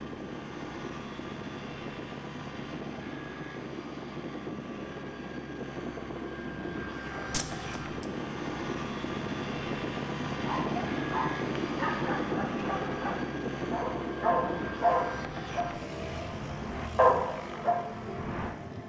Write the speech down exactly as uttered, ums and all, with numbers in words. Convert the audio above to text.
(no speech)